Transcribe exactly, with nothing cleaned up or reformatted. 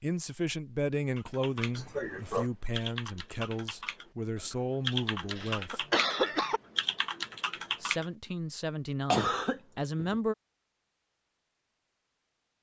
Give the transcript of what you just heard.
insufficient bedding and clothing, a few pans and kettles were their sole movable wealth. seventeen seventy-nine. As a member